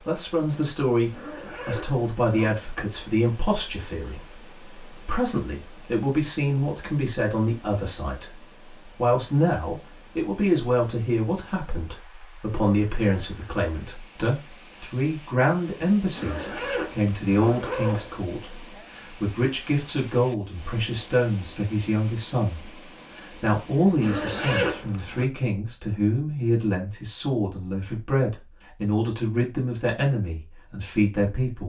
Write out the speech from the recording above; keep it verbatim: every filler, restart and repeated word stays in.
Thus runs the story as told by the advocates for the imposture theory. Presently it will be seen what can be said on the other side, whilst now it will be as well to hear what happened upon the appearance of the claimant. Three grand embassies came to the old king's court, with rich gifts of gold and precious stones for his youngest son. Now all these were sent from the three kings to whom he had lent his sword and loaf of bread, in order to rid them of their enemy and feed their people.